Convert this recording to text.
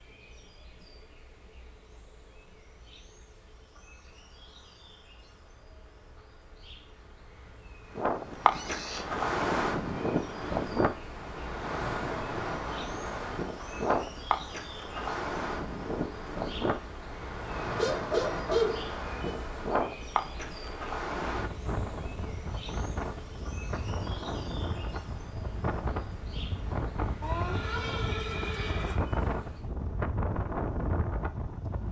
(no speech)